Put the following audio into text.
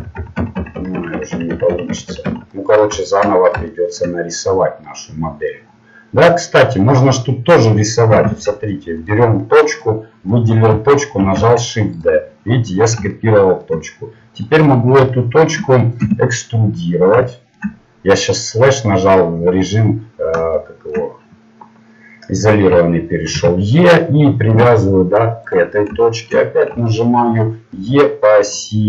Уже не получится. Ну, короче, заново придется нарисовать нашу модель. Да, кстати, можно ж тут тоже рисовать. Смотрите, берем точку, выделил точку, нажал Shift-D. Видите, я скопировал точку. Теперь могу эту точку экструдировать. Я сейчас слэш нажал в режим изолированный, перешел Е и привязываю, да, к этой точке. Опять нажимаю Е по оси